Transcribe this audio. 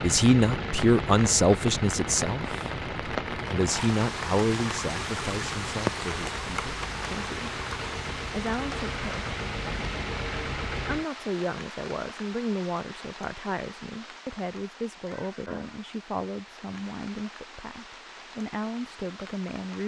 Is he not pure unselfishness itself? Does he not hourly sacrifice himself for his people? As Alan took care, I'm not so young as I was, and bringing the water so far tires me. Her head was visible over them as she followed some winding footpath, and Alan stood like a man